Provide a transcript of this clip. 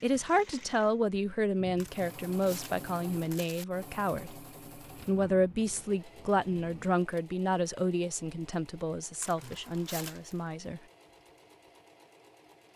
It is hard to tell whether you hurt a man's character most by calling him a knave or a coward, and whether a beastly glutton or drunkard be not as odious and contemptible as a selfish, ungenerous miser.